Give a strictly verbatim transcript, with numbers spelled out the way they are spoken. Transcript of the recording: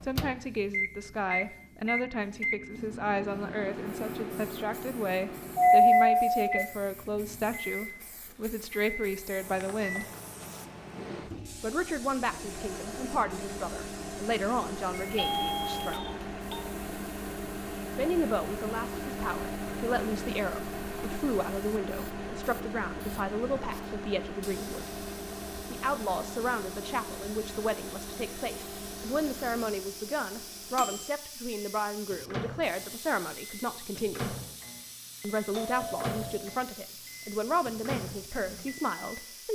Sometimes he gazes at the sky, and other times he fixes his eyes on the earth in such an abstracted way that he might be taken for a closed statue, with its drapery stirred by the wind. But Richard won back his kingdom and pardoned his brother, and later on John regained the English throne. Bending the bow with the last of his power, he let loose the arrow, which flew out of the window and struck the ground beside a little path at the edge of the greenwood. The outlaws surrounded the chapel in which the wedding was to take place, and when the ceremony was begun, Robin stepped between the bride and groom and declared that the ceremony could not continue. The resolute outlaw who stood in front of him, and when Robin demanded his purse, he smiled